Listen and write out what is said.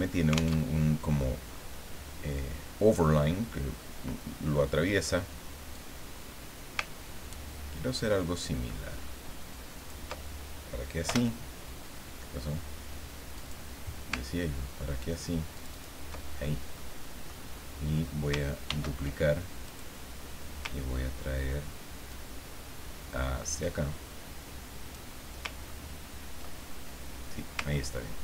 tiene un como overline que lo atraviesa. Quiero hacer algo similar para que así, ¿qué pasó? Decía yo, para que así, ahí, y voy a duplicar y voy a traer hacia acá. Sí, ahí está bien.